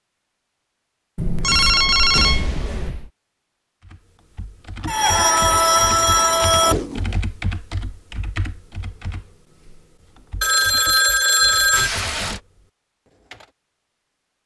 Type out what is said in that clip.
(no speech)